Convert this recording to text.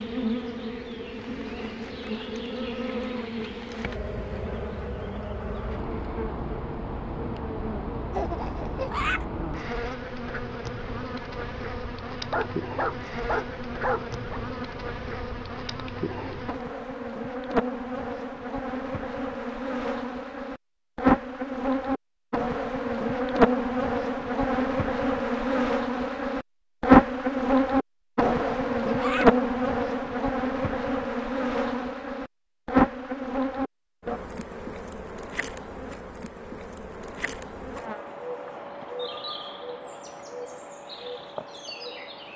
(no speech)